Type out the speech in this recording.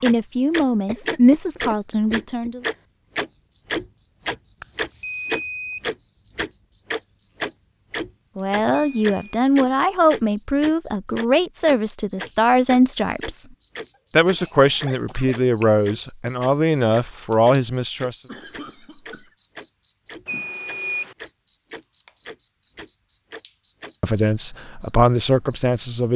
In a few moments, Mrs. Carlton returned. Well, you have done what I hope may prove a great service to the Stars and Stripes. That was a question that repeatedly arose, and oddly enough, for all his mistrust of... confidence upon the circumstances of